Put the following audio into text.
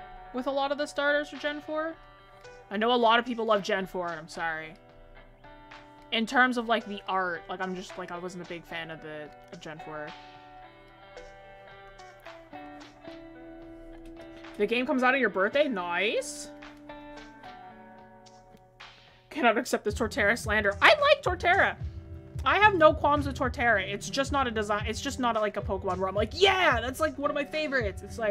with a lot of the starters for Gen 4. I know a lot of people love Gen 4, and I'm sorry. In terms of, like, the art, like, I'm just, like, I wasn't a big fan of Gen 4. The game comes out on your birthday? Nice! Cannot accept this Torterra slander. I like Torterra! I have no qualms with Torterra. It's just not a design. It's just not like a Pokemon where I'm like, yeah, that's like one of my favorites. It's like